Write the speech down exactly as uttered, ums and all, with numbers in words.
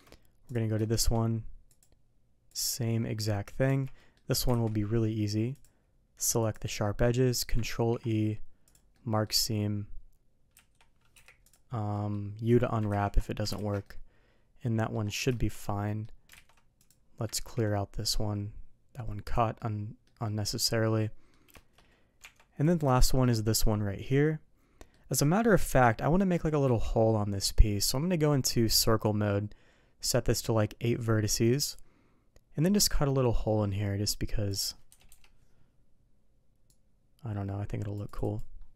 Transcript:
We're going to go to this one. Same exact thing. This one will be really easy. Select the sharp edges, Control E, mark seam, um, U to unwrap if it doesn't work. And that one should be fine. Let's clear out this one. That one cut un unnecessarily. And then the last one is this one right here. As a matter of fact, I want to make like a little hole on this piece. So I'm going to go into circle mode, set this to like eight vertices, and then just cut a little hole in here just because, I don't know, I think it'll look cool.